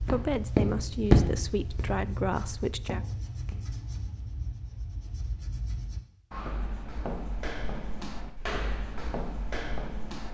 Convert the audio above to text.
For beds they must use the sweet dried grass which Jack